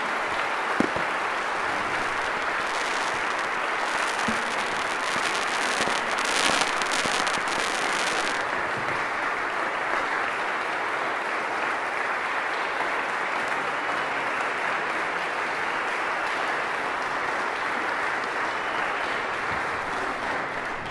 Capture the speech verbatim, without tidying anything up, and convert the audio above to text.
(no speech)